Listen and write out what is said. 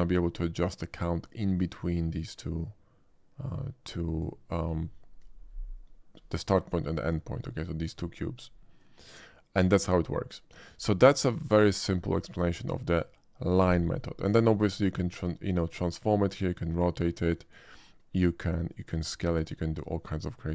I'll be able to adjust the count in between these two the start point and the end point. Okay, so these two cubes, and that's how it works. So that's a very simple explanation of the line method. And then obviously you can transform it here, you can rotate it, you can scale it, you can do all kinds of crazy